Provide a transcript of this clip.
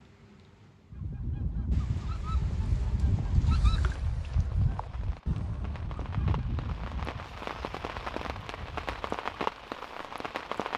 (no speech)